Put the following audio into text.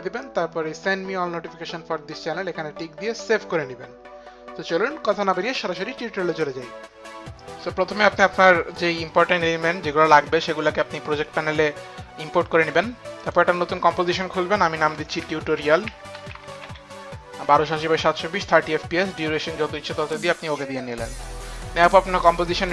দিবেন, তারপরে send me all notification for this channel এখানে টিক দিয়ে সেভ করে নেবেন। তো চলুন কথা না বেরিয়ে সরাসরি টিউটোরিয়ালে চলে যাই। সো প্রথমে আপনি আপনার যে ইম্পর্টেন্ট এলিমেন্ট যেগুলো লাগবে সেগুলোকে আপনি প্রজেক্ট প্যানেলে ইম্পোর্ট করে নেবেন। তারপর একটা নতুন কম্পোজিশন খুলবেন, আমি নাম দিচ্ছি টিউটোরিয়াল 1280x720 30 fps, ডিউরেশন যত ইচ্ছে তত দিয়ে আপনি ওকে দিয়ে নিলেন। নেওয়ার পর আপনার কম্পোজিশন